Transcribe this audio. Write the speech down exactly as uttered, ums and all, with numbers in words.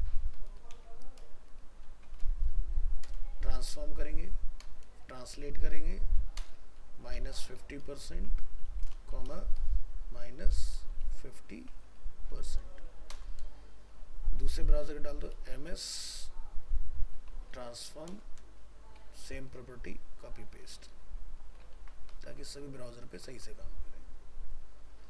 Transform करेंगे, translate करेंगे, minus fifty percent comma minus fifty percent. दूसरे ब्राउज़र के डाल दो M S transform, same property, copy paste, ताकि सभी ब्राउज़र पे सही से काम करे।